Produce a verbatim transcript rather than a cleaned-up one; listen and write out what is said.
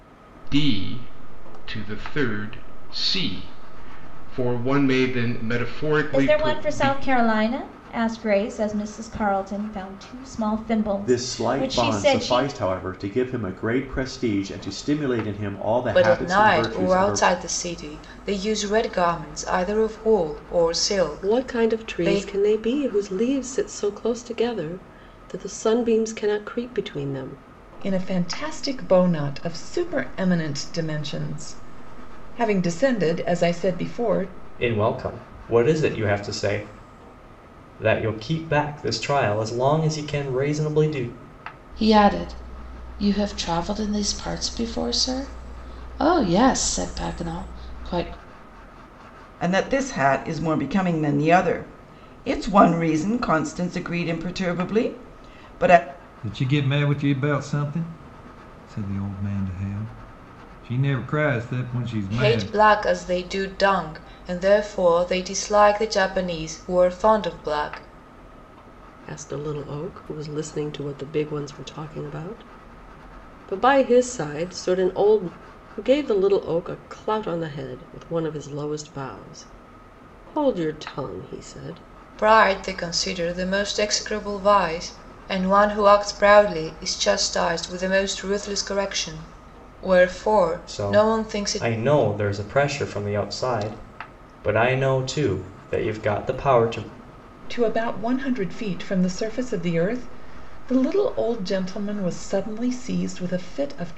d to the third c. For one may then metaphorically... Is there one for South Carolina? Asked Grace, as Missus Carleton found two small thimbles. This slight bond sufficed, she... however, to give him a great prestige and to stimulate in him all the but habits and virtues. But at night or outside her... the city, they use red garments, either of wool or silk. What kind of trees they... can they be whose leaves sit so close together that the sunbeams cannot creep between them? In a fantastic bow-knot of supereminent dimensions. Having descended, as I said before... In welcome, what is it you have to say? That you'll keep back this trial as long as you can reasonably do. He added, You have travelled in these parts before, sir? Oh, yes, said Paganel, quite. And that this hat is more becoming than the other. It's one reason, Constance agreed imperturbably. But I... Did she get mad with you about something? Said the old man to Hale. She never cries except when she's mad. Hate black as they do dung, and therefore they dislike the Japanese, who are fond of black. Asked a little oak, who was listening to what the big ones were talking about. But by his side stood an old man who gave the little oak a clout on the head with one of his lowest bows. Hold your tongue, he said. Pride they consider the most execrable vice, and one who acts proudly is chastised with the most ruthless correction. Wherefore, so, no one thinks it... I know there's a pressure from the outside, but I know, too, that you've got the power to... To about one hundred feet from the surface of the earth, the little old gentleman was suddenly seized with a fit of